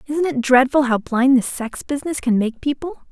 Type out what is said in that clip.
Isn't it dreadful how blind this sex business can make people?